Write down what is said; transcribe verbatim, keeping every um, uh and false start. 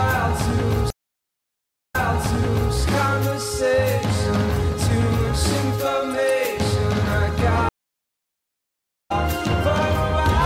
(no speech)